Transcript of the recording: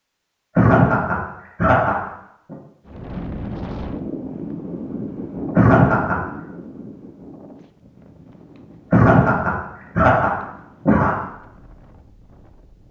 (no speech)